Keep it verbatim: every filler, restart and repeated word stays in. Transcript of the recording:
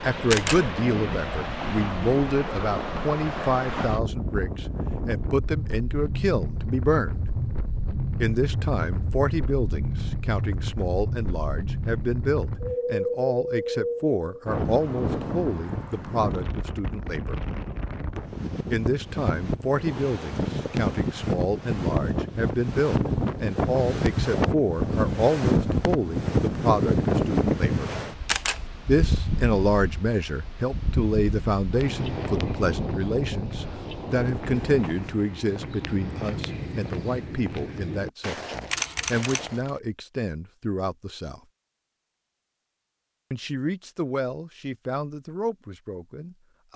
After a good deal of effort, we molded about twenty-five thousand bricks and put them into a kiln to be burned. In this time, forty buildings, counting small and large, have been built, and all except four are almost wholly the product of student labor. In this time, forty buildings, counting small and large, have been built, and all except four are almost wholly the product of student labor. This, in a large measure, helped to lay the foundation for the pleasant relations that have continued to exist between us and the white people in that section, and which now extend throughout the South. When she reached the well, she found that the rope was broken,